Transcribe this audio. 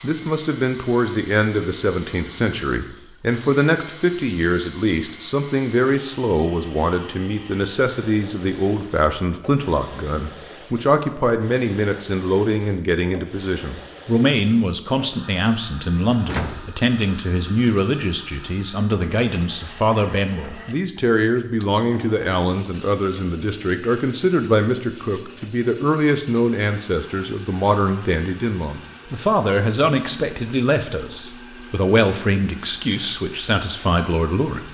This must have been towards the end of the 17th century, and for the next 50 years at least, something very slow was wanted to meet the necessities of the old-fashioned flintlock gun, which occupied many minutes in loading and getting into position. Romain was constantly absent in London, attending to his new religious duties under the guidance of Father Benwell. These terriers belonging to the Allens and others in the district are considered by Mr. Cook to be the earliest known ancestors of the modern Dandy Dinmont. The father has unexpectedly left us, with a well-framed excuse which satisfied Lord Loring.